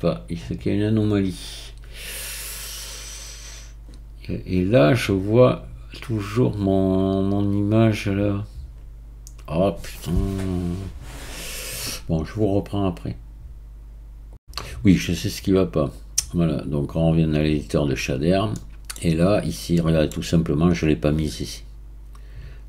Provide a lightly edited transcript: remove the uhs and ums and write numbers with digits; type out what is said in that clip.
pas. C'est qu'il y a une anomalie. Et là, je vois toujours mon image là. Oh putain. Bon, je vous reprends après. Oui, je sais ce qui va pas. Voilà, donc on revient à l'éditeur de Shader. Et là, ici, regardez, tout simplement, je ne l'ai pas mise ici.